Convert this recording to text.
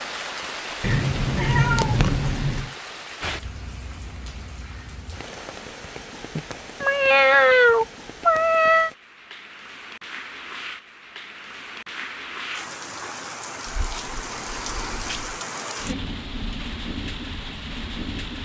(no speech)